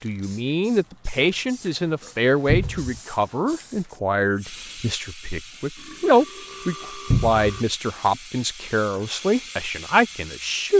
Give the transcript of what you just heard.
Do you mean that the patient is in a fair way to recover? Inquired Mr. Pickwick. No, replied Mr. Hopkins carelessly. I can assure